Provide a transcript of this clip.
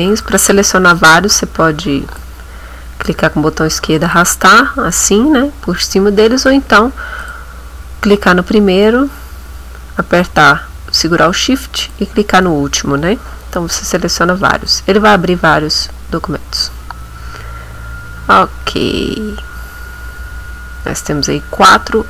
Para selecionar vários, você pode clicar com o botão esquerdo, arrastar assim, né, por cima deles, ou então clicar no primeiro, apertar, segurar o Shift e clicar no último, né? Então você seleciona vários. Ele vai abrir vários documentos. Ok. Nós temos aí 4